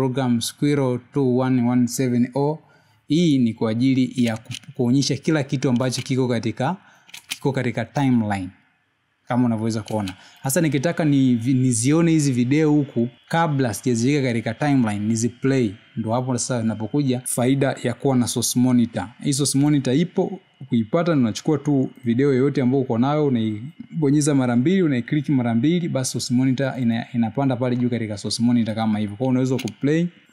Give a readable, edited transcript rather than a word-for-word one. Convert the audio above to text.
program Squirrel 21170. Hii ni kwa ajili ya kuonyesha kila kitu ambacho kiko katika timeline kama unavyoweza kuona. Hasa nikitaka nizione hizi video huku kabla sijaziweka katika timeline, niziplay. Ndio hapo sasa ninapokuja faida ya kuwa na source monitor. Hii source monitor ipo, kuipata unachukua tu video yoyote ambayo uko nayo, unaibonyeza mara 2, unaiclick mara 2, basi source monitor inapanda pale juu katika source monitor kama hivyo. Kwa hiyo unaweza kuplay